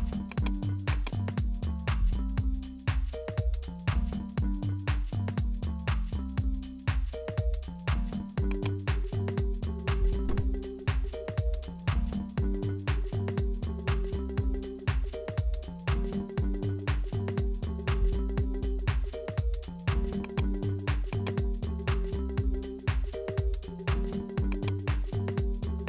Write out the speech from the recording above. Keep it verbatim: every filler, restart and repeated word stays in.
(no speech)